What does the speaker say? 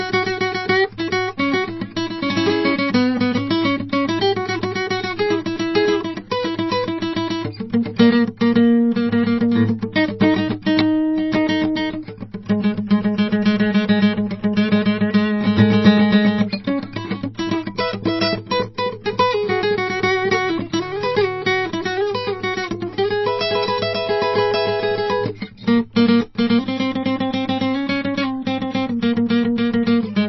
(no speech)